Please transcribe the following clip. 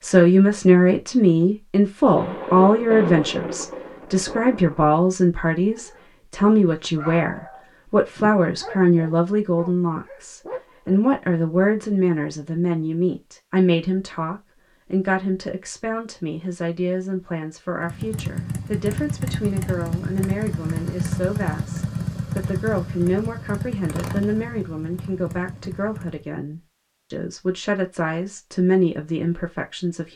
So you must narrate to me in full all your adventures. Describe your balls and parties. Tell me what you wear, what flowers crown your lovely golden locks, and what are the words and manners of the men you meet. I made him talk, and got him to expound to me his ideas and plans for our future. The difference between a girl and a married woman is so vast that the girl can no more comprehend it than the married woman can go back to girlhood again. Would shut its eyes to many of the imperfections of